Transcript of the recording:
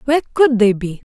Where could they be?